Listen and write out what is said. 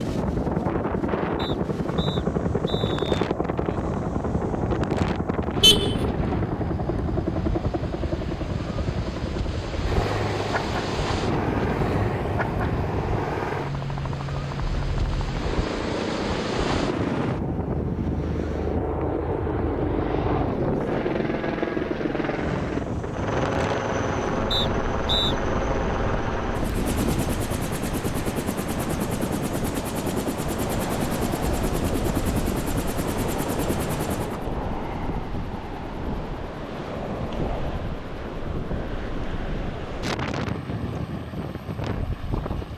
(no speech)